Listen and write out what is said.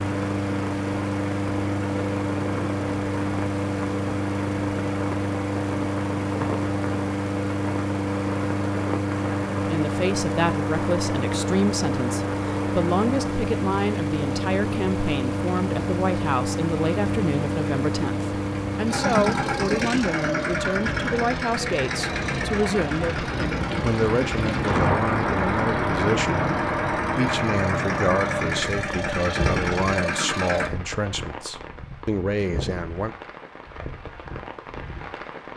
In the face of that reckless and extreme sentence, the longest picket line of the entire campaign formed at the White House in the late afternoon of November 10th. And so, 41 women returned to the White House gates to resume their picketing. When the regiment was armed in another position, each man's regard for his safety caused another line of small entrenchments, being raised and one